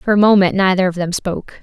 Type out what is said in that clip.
For a moment, neither of them spoke.